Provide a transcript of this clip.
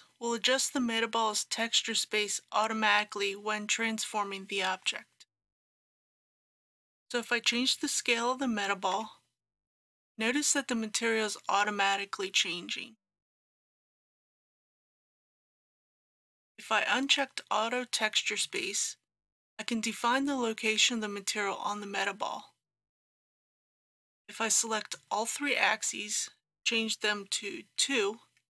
will adjust the metaball's texture space automatically when transforming the object. So if I change the scale of the metaball, notice that the material is automatically changing. If I unchecked Auto Texture Space, I can define the location of the material on the metaball. If I select all three axes, change them to 2,